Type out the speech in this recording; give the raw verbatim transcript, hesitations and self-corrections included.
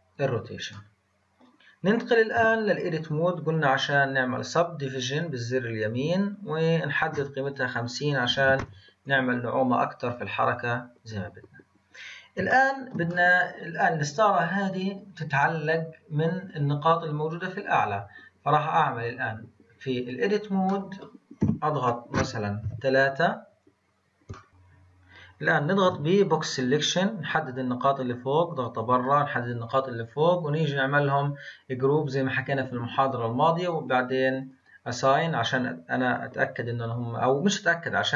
الروتيشن. ننتقل الآن للإيديت مود. قلنا عشان نعمل سب ديفيجن بالزر اليمين ونحدد قيمتها خمسين عشان نعمل نعومة أكتر في الحركة زي ما بدنا. الآن بدنا الآن الستارة هذه تتعلق من النقاط الموجودة في الأعلى، فراح أعمل الآن في الإيديت مود أضغط مثلا ثلاثة. الآن نضغط ببوكس سيلكشن، نحدد النقاط اللي فوق، ضغطة برا نحدد النقاط اللي فوق ونيجي نعملهم جروب زي ما حكينا في المحاضرة الماضية، وبعدين أساين عشان أنا أتأكد إنهم، أو مش أتأكد عشان